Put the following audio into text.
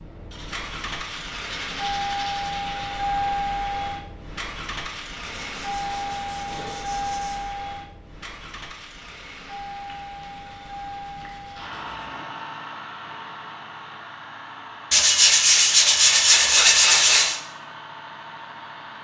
(no speech)